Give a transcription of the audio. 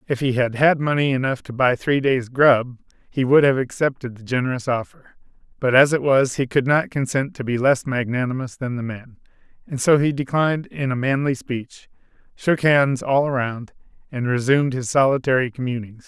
If he had had money enough to buy 3 days' grub, he would have accepted the generous offer. But as it was, he could not consent to be less magnanimous than the men, and so he declined in a manly speech, shook hands all around, and resumed his solitary communings.